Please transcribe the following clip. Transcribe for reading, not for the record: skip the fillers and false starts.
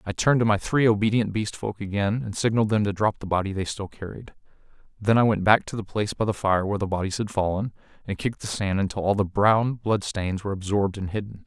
I turned to my 3 obedient beast folk again and signaled them to drop the body they still carried. Then I went back to the place by the fire where the bodies had fallen and kicked the sand until all the brown blood stains were absorbed and hidden.